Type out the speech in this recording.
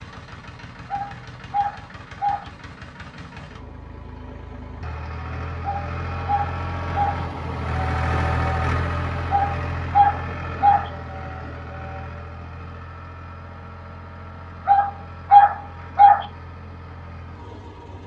(no speech)